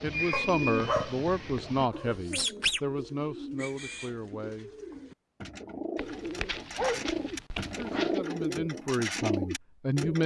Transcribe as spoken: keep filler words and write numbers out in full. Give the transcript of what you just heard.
It was summer. The work was not heavy. There was no snow to clear away. There's a government inquiry coming, and you may